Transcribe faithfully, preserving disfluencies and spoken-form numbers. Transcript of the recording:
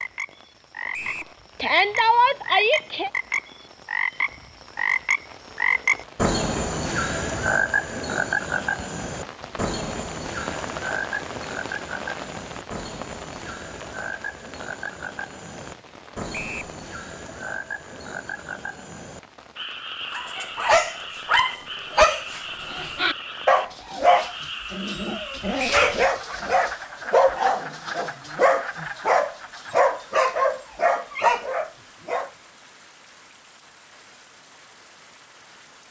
Ten dollars? Are you kidding?